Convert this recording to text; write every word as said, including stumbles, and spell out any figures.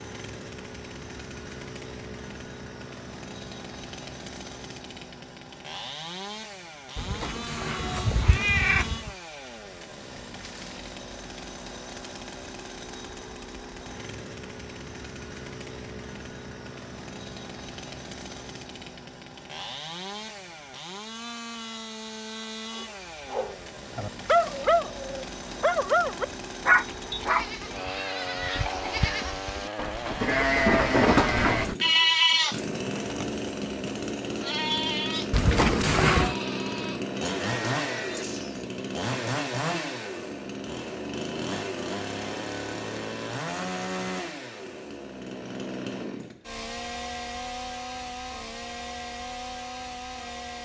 (no speech)